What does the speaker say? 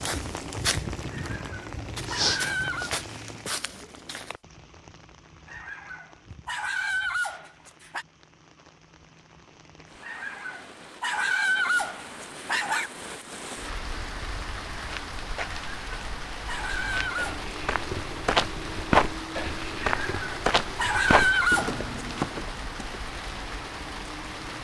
(no speech)